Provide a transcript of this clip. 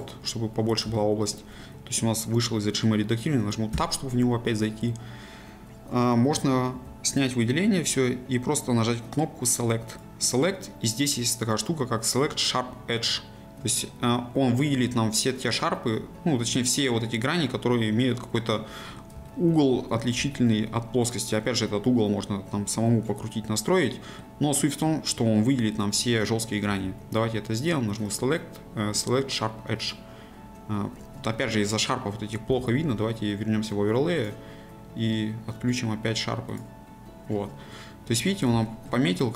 чтобы побольше была область. То есть у нас вышел из режима редактирования, нажму Tab, чтобы в него опять зайти. Можно снять выделение все и просто нажать кнопку Select. И здесь есть такая штука, как Select Sharp Edge. То есть он выделит нам все те шарпы, ну точнее все вот эти грани, которые имеют какой-то угол отличительный от плоскости. Опять же, этот угол можно там самому покрутить, настроить. Но суть в том, что он выделит нам все жесткие грани. Давайте это сделаем. Нажму Select Sharp Edge. Опять же, из-за шарпов вот этих плохо видно. Давайте вернемся в оверлей и отключим опять шарпы. Вот. То есть, видите, он нам пометил